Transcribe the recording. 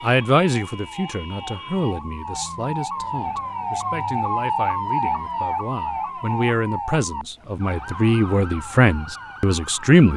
I advise you for the future not to hurl at me the slightest taunt respecting the life I am leading with Bavois when we are in the presence of my 3 worthy friends. It was extremely